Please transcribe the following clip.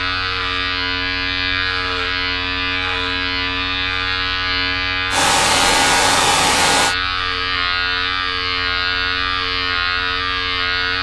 (no speech)